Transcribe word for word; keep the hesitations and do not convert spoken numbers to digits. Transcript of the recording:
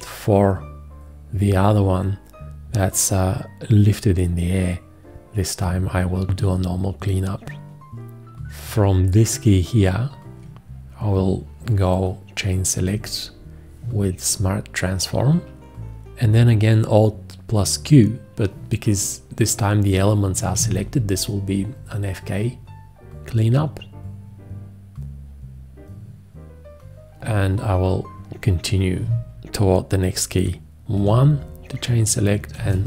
for the other one that's uh, lifted in the air, this time I will do a normal cleanup. From this key here, I will go chain select with smart transform, and then again Alt plus Q, but because this time the elements are selected, this will be an F K cleanup. And I will continue toward the next key. One to chain select and